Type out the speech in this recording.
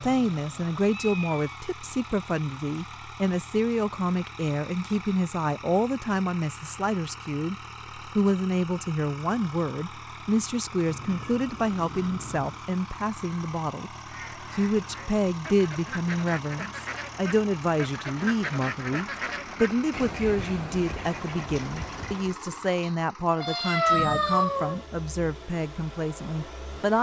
famous and a great deal more with tipsy profundity and a serio-comic air, and keeping his eye all the time on Mrs. Sliderskew, who was unable to hear one word, Mr. Squeers concluded by helping himself and passing the bottle, to which Peg did becoming reverence. "I don't advise you to leave, Marguerite, but live with her as you did at the beginning, they used to say in that part of the country I come from," observed Peg complacently.